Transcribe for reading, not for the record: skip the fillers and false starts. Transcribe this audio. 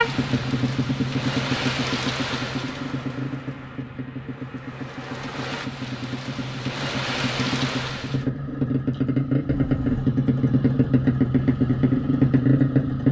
(no speech)